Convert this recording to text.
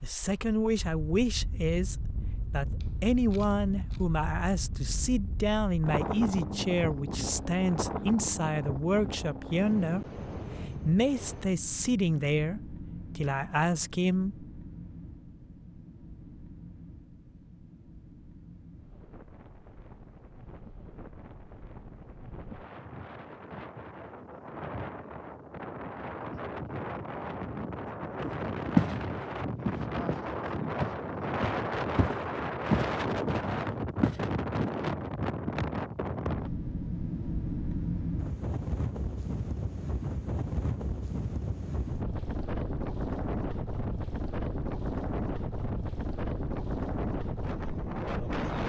The second wish I wish is that anyone whom I ask to sit down in my easy chair which stands inside the workshop yonder may stay sitting there till I ask him.